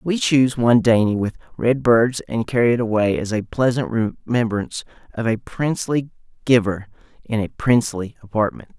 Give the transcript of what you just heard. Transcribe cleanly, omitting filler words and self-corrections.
We choose one dainty with red birds and carry it away as a pleasant remembrance of a princely giver in a princely apartment.